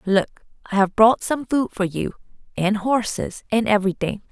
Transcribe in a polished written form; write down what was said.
Look, I have brought some food for you, and horses, and everything.